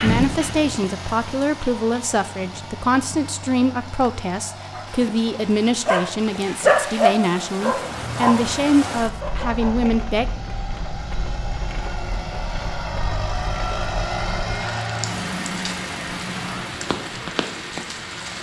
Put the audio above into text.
manifestations of popular approval of suffrage, the constant stream of protests to the administration against 60 Day nationally, and the shame of having women beg